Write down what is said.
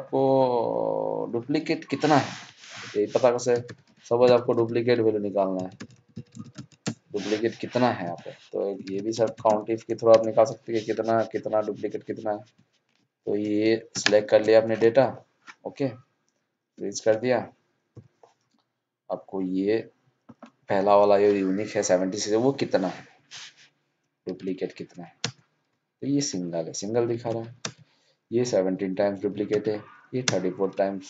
आपको डुप्लीकेट कितना है ये पता कैसे, सपोज आपको डुप्लीकेट वैल्यू निकालना है, डुप्लीकेट कितना है यहाँ पे, तो ये भी सब काउंट इफ के थ्रू आप निकाल सकते हैं कितना कितना डुप्लीकेट कितना है। तो ये सिलेक्ट कर लिया आपने डेटा, ओके फ्रीज कर दिया। आपको ये पहला वाला ये यूनिक है 76 वो कितना है, डुप्लीकेट कितना है, तो ये सिंगल है, सिंगल दिखा रहा है। ये 17 टाइम्स डुप्लीकेट है, ये 34 टाइम्स